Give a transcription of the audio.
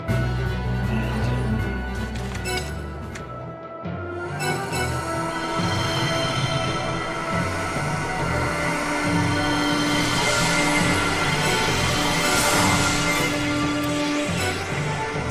(no speech)